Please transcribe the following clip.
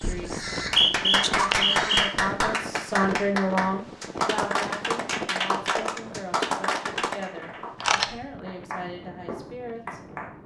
Sauntering along, all spoken girls together, apparently excited to high spirits.